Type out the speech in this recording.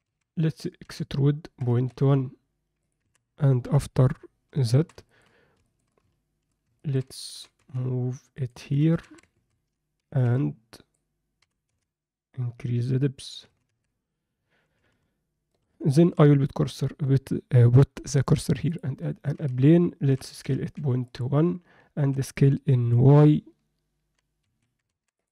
let's extrude point 1, and after that let's move it here and increase the depth. Then I will put the cursor here and add a plane. Let's scale it 0.1 and scale in Y